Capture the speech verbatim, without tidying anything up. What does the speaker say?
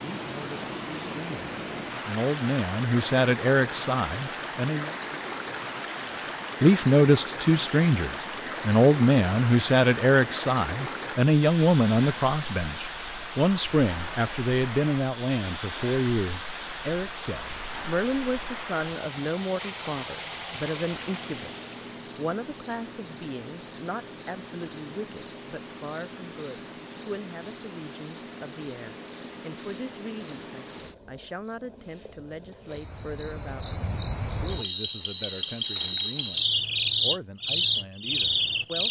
An old man who sat at Eric's side, and a Leif noticed two strangers, an old man who sat at Eric's side, and a young woman on the crossbench. One spring, after they had been in that land for four years, Eric said, "Merlin was the son of no mortal father, but of an incubus, one of a class of beings not absolutely wicked, but far from good, who inhabit the regions of the air. And for this reason, I said, I shall not attempt to legislate further about this." Surely this is a better country than Greenland, or than Iceland either. Well,